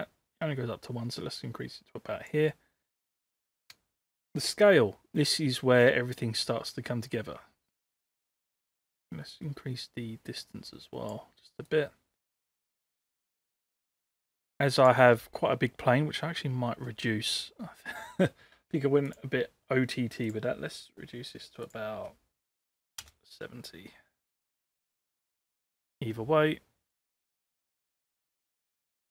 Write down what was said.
It only goes up to 1, so let's increase it to about here. The scale, this is where everything starts to come together. Let's increase the distance as well, just a bit. As I have quite a big plane, which I actually might reduce. I think I went a bit OTT with that. Let's reduce this to about 70. Either way.